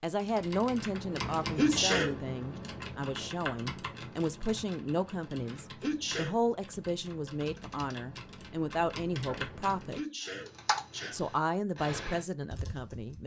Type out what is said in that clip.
As I had no intention of offering to sell anything, I was showing and was pushing no companies. The whole exhibition was made for honor and without any hope of profit. So I and the vice president of the company,